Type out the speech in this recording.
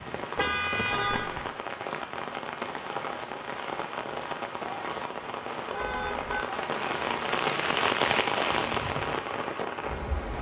(no speech)